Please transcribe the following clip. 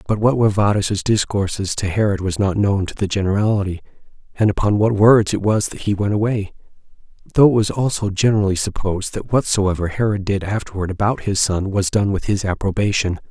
But what were Varus's discourses to Herod was not known to the generality, and upon what words it was that he went away. Though it was also generally supposed that whatsoever Herod did afterward about his son was done with his approbation,